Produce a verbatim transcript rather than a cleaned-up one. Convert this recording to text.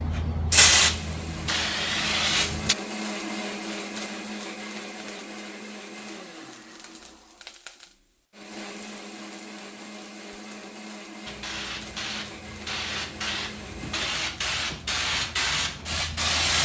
(no speech)